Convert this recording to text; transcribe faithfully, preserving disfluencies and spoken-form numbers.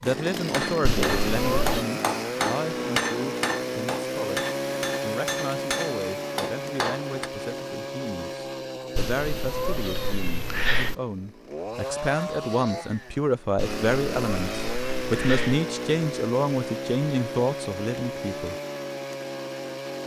that live in authority with language needs, live and true in its scholars, and recognizing always that every language possesses a genius, a very fastidious genius of its own, expand at once and purify its very elements, which must needs change along with the changing thoughts of living people.